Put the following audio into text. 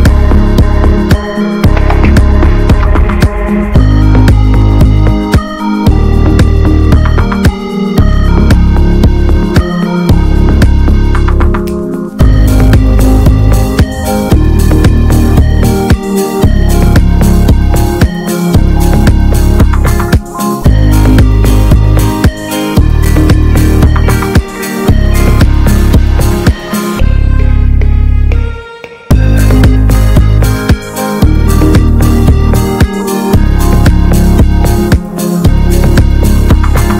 (no speech)